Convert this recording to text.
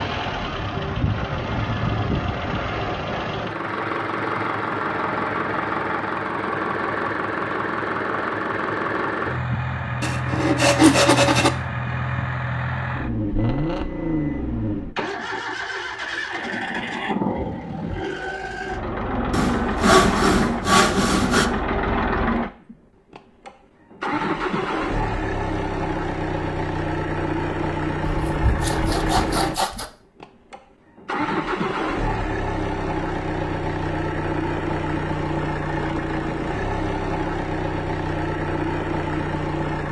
(no speech)